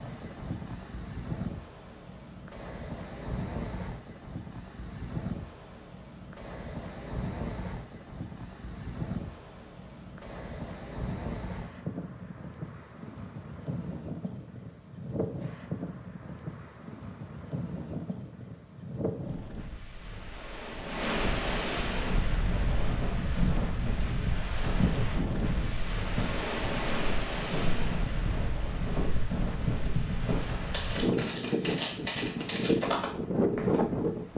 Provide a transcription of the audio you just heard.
(no speech)